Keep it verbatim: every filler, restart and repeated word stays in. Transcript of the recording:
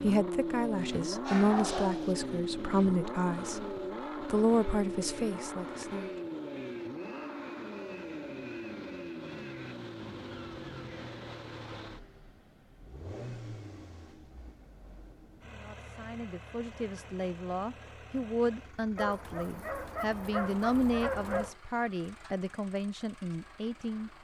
He had thick eyelashes, enormous black whiskers, prominent eyes, the lower part of his face like a snake. Signing the Fugitive Slave Law, he would undoubtedly have been the nominee of his party at the convention in eighteen